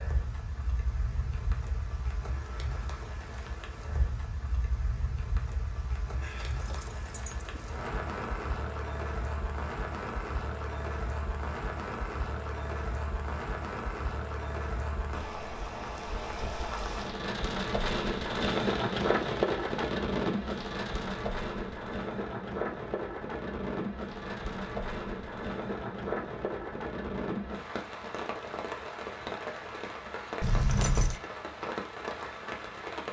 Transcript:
(no speech)